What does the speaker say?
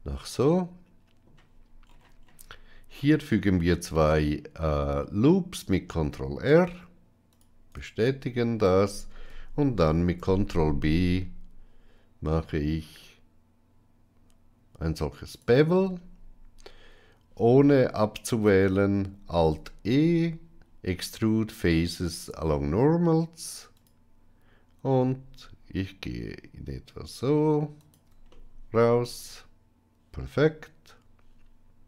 Noch so. Hier fügen wir 2 Loops mit Ctrl R, bestätigen das und dann mit Ctrl B mache ich ein solches Bevel. Ohne abzuwählen, Alt E, Extrude Faces along Normals und ich gehe in etwa so raus. Perfekt.